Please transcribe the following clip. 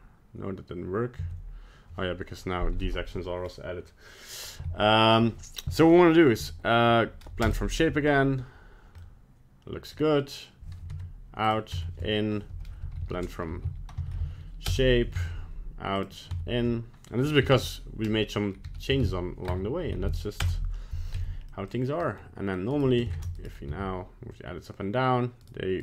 No, that didn't work. Oh yeah, because now these actions are also added. So what we want to do is blend from shape again. Looks good. Out, in, blend from shape, out, in. And this is because we made some changes along the way, and that's just how things are. And then normally, if you now move the edits up and down, they